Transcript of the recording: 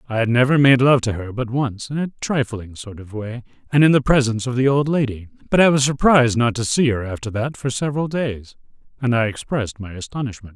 I had never made love to her but once, in a trifling sort of way, and in the presence of the old lady, but I was surprised not to see her after that for several days, and I expressed my astonishment.